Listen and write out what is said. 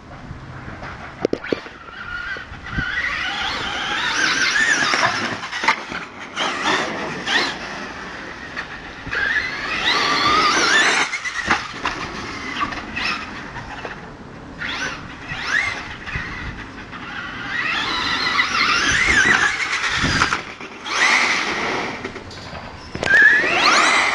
(no speech)